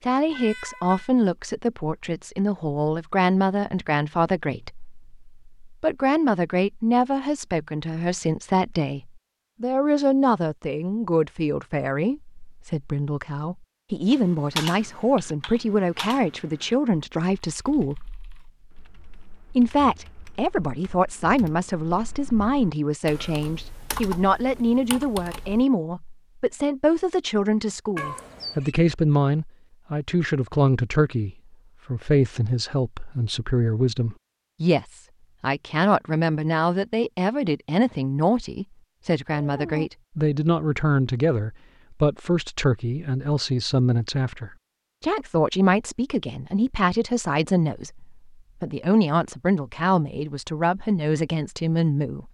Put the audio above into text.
Sally Hicks often looks at the portraits in the hall of Grandmother and Grandfather Great. But Grandmother Great never has spoken to her since that day. "There is another thing, good Field Fairy," said Brindle Cow. He even bought a nice horse and pretty willow carriage for the children to drive to school. In fact, everybody thought Simon must have lost his mind, he was so changed. He would not let Nina do the work any more, but sent both of the children to school. Had the case been mine, I too should have clung to Turkey, for faith in his help and superior wisdom. "Yes, I cannot remember now that they ever did anything naughty," said Grandmother Great. They did not return together, but first Turkey and Elsie some minutes after. Jack thought she might speak again, and he patted her sides and nose. But the only answer Brindle Cow made was to rub her nose against him and moo.